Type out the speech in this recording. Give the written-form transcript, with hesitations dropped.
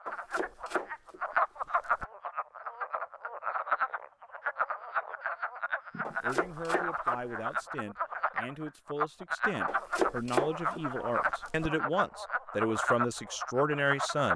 urging her to apply without stint and to its fullest extent her knowledge of evil arts, and at once that it was from this extraordinary son